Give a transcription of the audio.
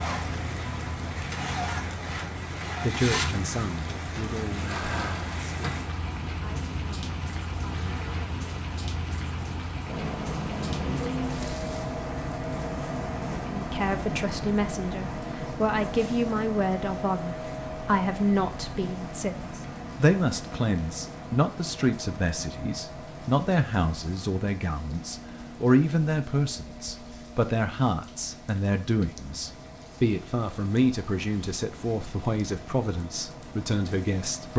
Kecil kencang. Care of the trusty messenger, where I give you my word of honour, I have not been since. They must cleanse, not the streets of their cities, not their houses or their garments, or even their persons, but their hearts and their doings. Be it far from me to presume to set forth the ways of Providence, returned her guest.